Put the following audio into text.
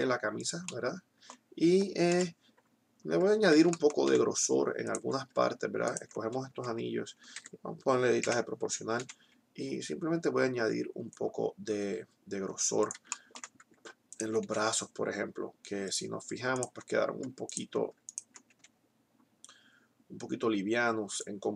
la camisa, ¿verdad? Y le voy a añadir un poco de grosor en algunas partes, ¿verdad? Escogemos estos anillos, vamos a ponerle editaje proporcional y simplemente voy a añadir un poco de grosor en los brazos, por ejemplo, que si nos fijamos, pues quedaron un poquito livianos en comparación